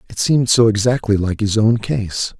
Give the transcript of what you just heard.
It seemed so exactly like his own case.